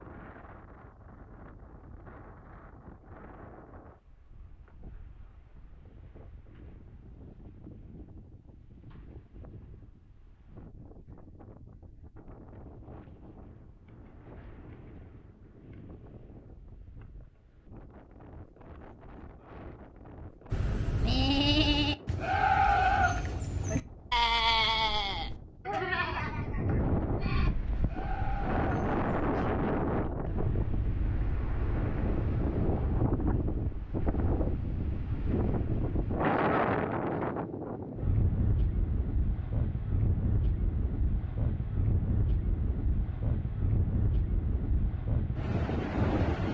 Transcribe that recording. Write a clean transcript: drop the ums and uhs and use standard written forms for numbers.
(no speech)